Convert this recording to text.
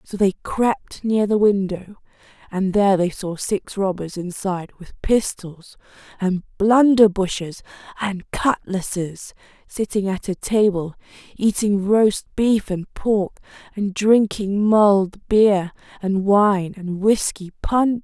So they crept near the window, and there they saw 6 robbers inside with pistols and blunderbushes and cutlasses, sitting at a table, eating roast beef and pork, and drinking mulled beer and wine and whiskey punch